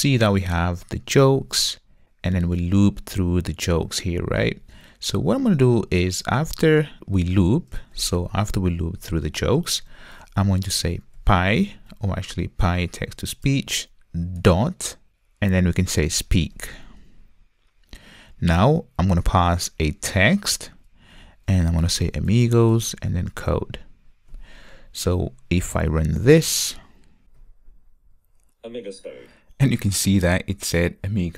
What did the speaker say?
see that we have the jokes and then we loop through the jokes here, right? So what I'm going to do is after we loop through the jokes, I'm going to say pi, or actually pi text to speech dot, and then we can say speak. Now I'm going to pass a text and I'm going to say amigos and then code. So if I run this, amigos code, and you can see that it said amigos.